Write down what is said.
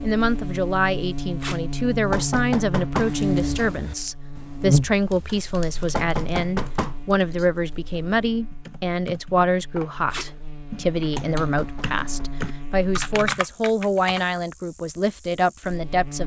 In the month of July 1822, there were signs of an approaching disturbance. This tranquil peacefulness was at an end. One of the rivers became muddy, and its waters grew hot. Activity in the remote past, by whose force this whole Hawaiian island group was lifted up from the depths of